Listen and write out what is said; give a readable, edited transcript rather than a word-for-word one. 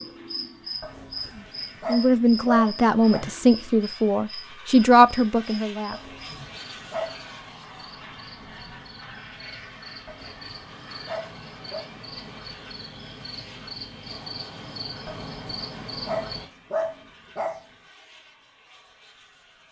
and would have been glad at that moment to sink through the floor. She dropped her book in her lap.